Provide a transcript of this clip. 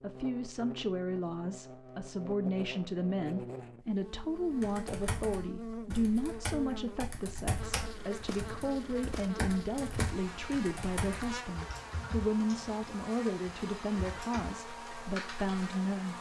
a few sumptuary laws, a subordination to the men, and a total want of authority do not so much affect the sex as to be coldly and indelicately treated by their husbands. The women sought an orator to defend their cause, but found none.